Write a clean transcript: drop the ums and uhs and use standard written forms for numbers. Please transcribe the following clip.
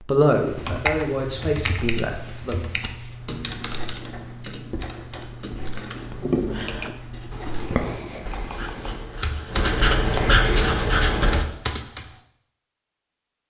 Below, a very wide space will be left for them.